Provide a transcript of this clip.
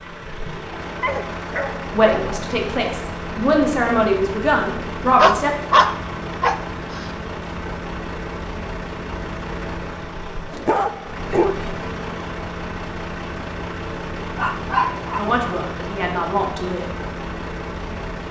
The wedding was to take place. When the ceremony was begun, Robin stepped... How much blood, but he had not long to live.